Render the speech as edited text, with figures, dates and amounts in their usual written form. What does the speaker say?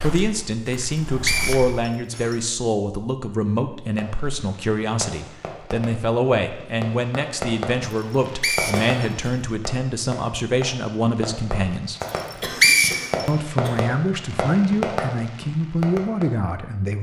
For the instant, they seemed to explore Lanyard's very soul with a look of remote and impersonal curiosity. Then they fell away, and when next the adventurer looked, the man had turned to attend to some observation of one of his companions. I went from my ambush to find you, and I came upon your bodyguard, and they